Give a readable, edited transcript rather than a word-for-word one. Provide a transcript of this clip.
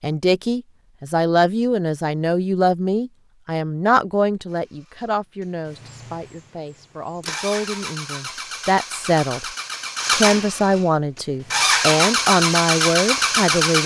And Dickie, as I love you and as I know you love me, I am not going to let you cut off your nose to spite your face for all the gold in England. That's settled. Canvas I wanted to, and on my word, I believe